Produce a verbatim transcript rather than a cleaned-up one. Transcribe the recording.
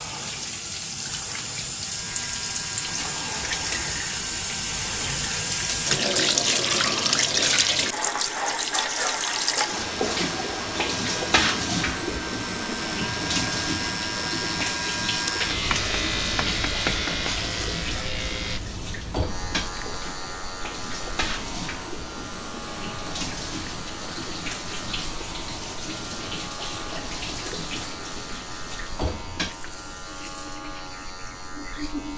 (no speech)